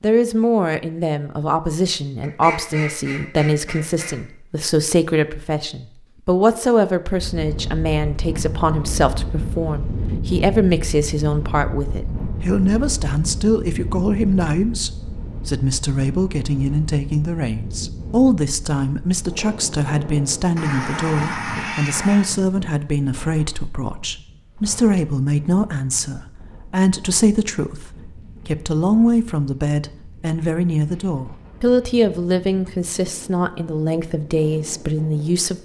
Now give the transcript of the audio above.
There is more in them of opposition and obstinacy than is consistent with so sacred a profession. But whatsoever personage a man takes upon himself to perform, he ever mixes his own part with it. "He'll never stand still if you call him names," said Mr. Rabel, getting in and taking the reins. All this time Mr. Chuckster had been standing at the door, and the small servant had been afraid to approach. Mr. Rabel made no answer, and, to say the truth, kept a long way from the bed and very near the door. Utility of living consists not in the length of days, but in the use of